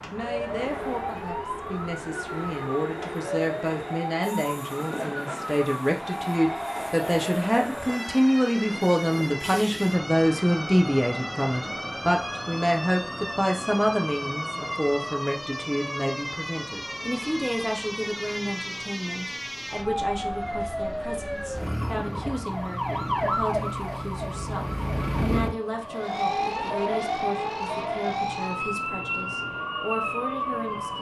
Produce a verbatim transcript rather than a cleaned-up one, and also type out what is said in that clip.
may therefore perhaps be necessary in order to preserve both men and angels in a state of rectitude, that they should have continually before them the punishment of those who have deviated from it. But we may hope that by some other means a fall from rectitude may be prevented. In a few days I shall give a grand entertainment, at which I shall request their presence. Without accusing her, compelled her to accuse herself, and neither left her a hope that the odious portrait was the caricature of his prejudice, or afforded her an excuse